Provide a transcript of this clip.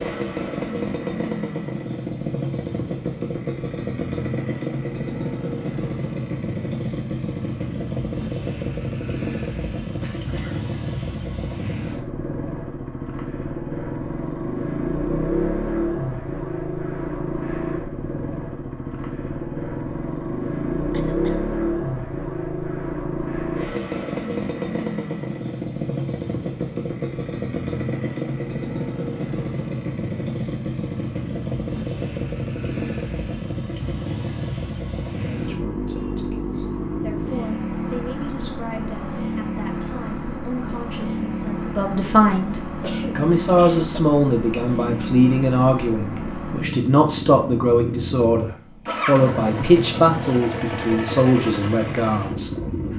Defined. The commissars of Smolny began by pleading and arguing, which did not stop the growing disorder, followed by pitched battles between soldiers and Red Guards.